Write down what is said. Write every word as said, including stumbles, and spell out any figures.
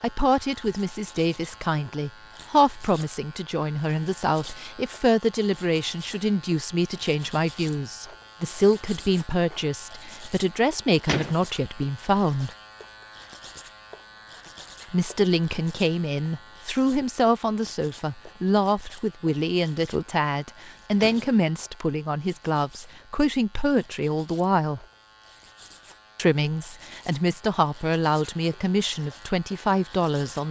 I parted with Missus Davis kindly, half promising to join her in the south if further deliberation should induce me to change my views. The silk had been purchased, but a dressmaker had not yet been found. Mister Lincoln came in, threw himself on the sofa, laughed with Willie and little Tad, and then commenced pulling on his gloves, quoting poetry all the while. Trimmings, and Mister Harper allowed me a commission of twenty-five dollars on